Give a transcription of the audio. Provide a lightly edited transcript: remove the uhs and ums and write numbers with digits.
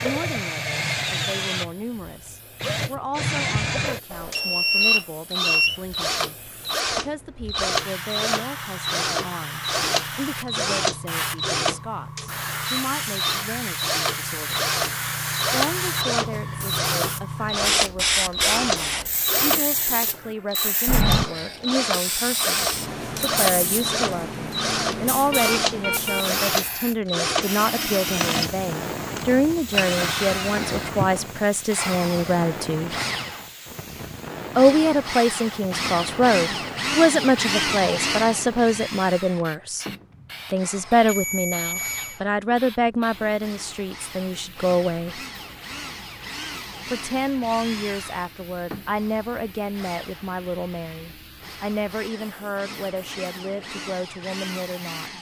Northern rebels, as they were more numerous, were also on other accounts more formidable than those of Lincolnshire, because the people were there more accustomed to arms, and because of their vicinity to the Scots, who might make advantage of these disorders. Long before there existed a financial reform almanac, Eagles practically represented that work in his own person, for Clara used to love him, and already she had shown that his tenderness did not appeal to her in vain. During the journey she had once or twice pressed his hand in gratitude. "Oh, we had a place in King's Cross Road. It wasn't much of a place, but I suppose it might have been worse. Things is better with me now, but I'd rather beg my bread in the streets than you should go away." For 10 long years afterward, I never again met with my little Mary. I never even heard whether she had lived to grow to womanhood or not.